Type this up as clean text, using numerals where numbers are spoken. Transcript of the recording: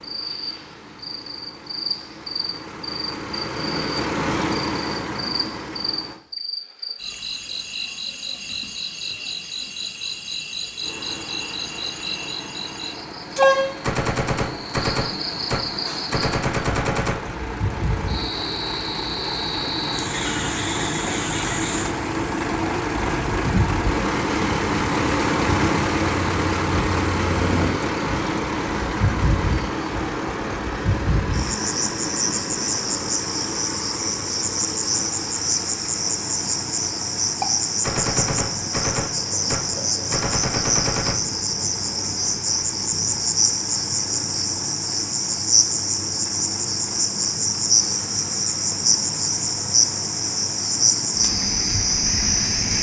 (no speech)